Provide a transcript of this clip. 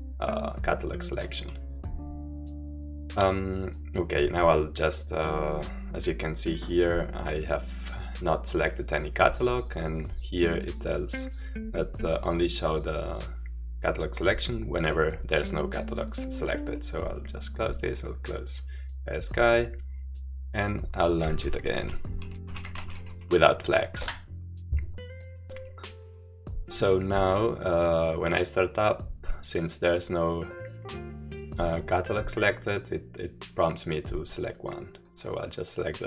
catalog selection. Okay, now I'll just, as you can see here, I have not selected any catalog, and here it tells that only show the catalog selection whenever there's no catalogs selected. So I'll just close this, I'll close ASCII, and I'll launch it again without flags. So now when I start up, since there's no catalog selected, it prompts me to select one. So I'll just select